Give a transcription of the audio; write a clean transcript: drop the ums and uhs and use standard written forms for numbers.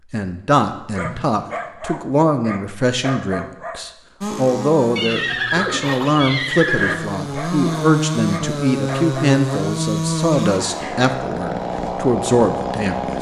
and Dot and Tot took long and refreshing drinks, although their action alarmed Flippity-Flop, who urged them to eat a few handfuls of sawdust afterward to absorb the dampness.